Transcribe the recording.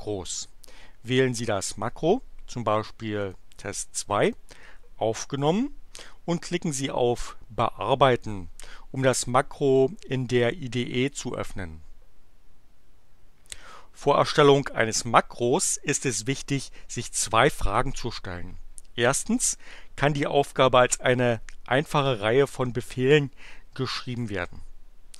groß. Wählen Sie das Makro, zum Beispiel Test 2, aufgenommen, und klicken Sie auf Bearbeiten, um das Makro in der IDE zu öffnen. Vor Erstellung eines Makros ist es wichtig, sich 2 Fragen zu stellen. Erstens, kann die Aufgabe als eine einfache Reihe von Befehlen geschrieben werden?